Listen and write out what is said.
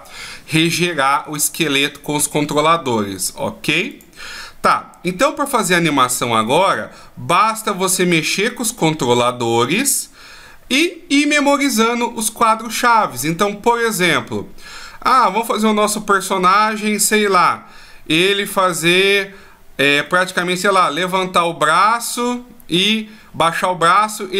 regerar o esqueleto com os controladores, ok? Tá, então para fazer a animação agora, basta você mexer com os controladores e ir memorizando os quadros-chave. Então, por exemplo, vamos fazer o nosso personagem, sei lá, ele fazer praticamente, sei lá, levantar o braço e baixar o braço e